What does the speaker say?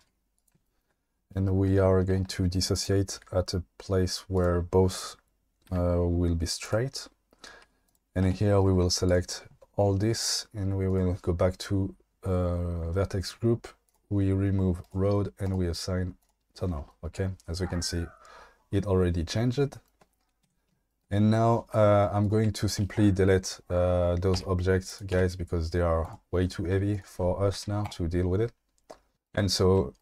And we are going to dissociate at a place where both will be straight. And here we will select all this and we will go back to vertex group. We remove road and we assign tunnel. Okay, as we can see, it already changed. And now I'm going to simply delete those objects, guys, because they are way too heavy for us now to deal with it. And so